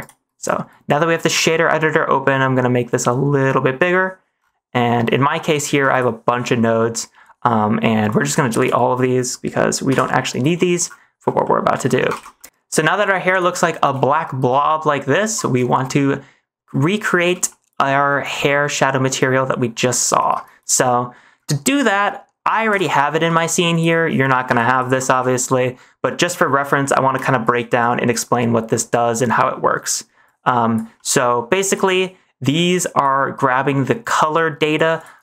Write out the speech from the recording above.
So now that we have the shader editor open, I'm going to make this a little bit bigger. And in my case here, I have a bunch of nodes, and we're just going to delete all of these because we don't actually need these for what we're about to do. So now that our hair looks like a black blob like this, we want to recreate our hair shadow material that we just saw. So to do that, I already have it in my scene here. You're not going to have this, obviously, but just for reference, I want to kind of break down and explain what this does and how it works. So basically, these are grabbing the color data